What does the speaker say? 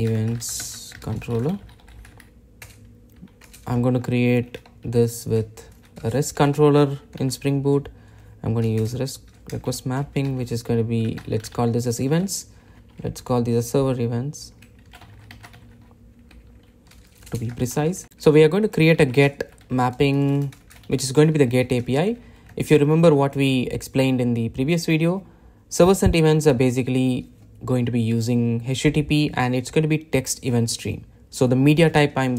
events controller. I'm going to create this with a REST controller in Spring Boot. I'm going to use REST request mapping, which is going to be, let's call this as events. Let's call these as server events to be precise. So we are going to create a get mapping, which is going to be the get API. If you remember what we explained in the previous video, server sent events are basically going to be using HTTP, and it's going to be text event stream. So the media type I'm